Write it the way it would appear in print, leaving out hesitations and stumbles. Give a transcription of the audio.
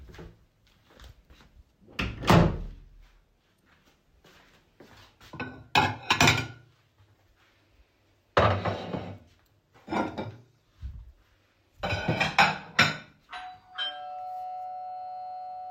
(no speech)